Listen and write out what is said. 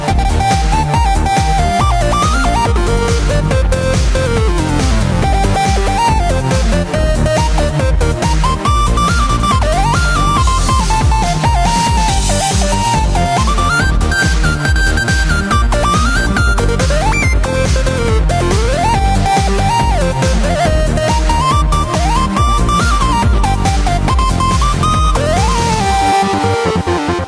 (no speech)